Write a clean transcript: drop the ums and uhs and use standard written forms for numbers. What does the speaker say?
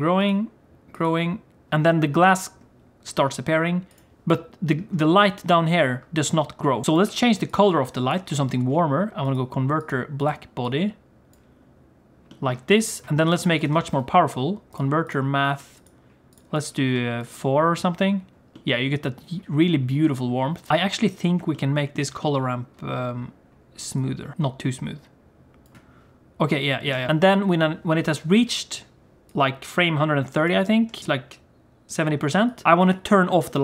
growing, and then the glass starts appearing, but the light down here does not grow. So let's change the color of the light to something warmer. I want to go converter black body, like this, and then let's make it much more powerful. Converter math, let's do 4 or something. Yeah, you get that really beautiful warmth. I actually think we can make this color ramp smoother, not too smooth. Okay, yeah. And then when it has reached like frame 130, I think, like 70%, I want to turn off the